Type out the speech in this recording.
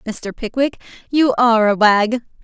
Mr. Pickwick, you are a wag.